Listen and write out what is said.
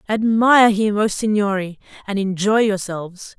Admire him, O signori, and enjoy yourselves.